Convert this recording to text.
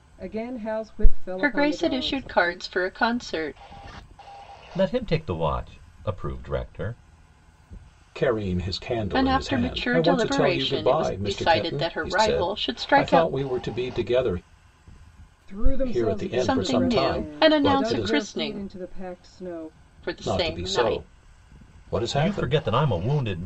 Again Hal's whip fell upon the dogs. Her Grace had issued cards for a concert. Let him take the watch, approved Rector. Carrying his candle in his hand. And after mature deliberation, it was decided that her rival should strike out. I thought we were to be together here at the end for some time, and announce a christening for the same night. What has happened? You forget that I'm a wounded